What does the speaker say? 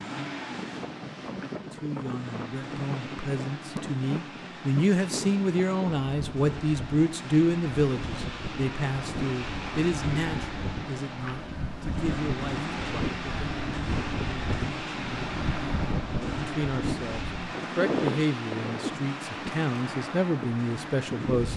Two young retinal peasants to me. When you have seen with your own eyes what these brutes do in the villages they pass through, it is natural, is it not, to give your life to try to prevent them. Between ourselves, correct behavior in the streets of towns has never been the especial boast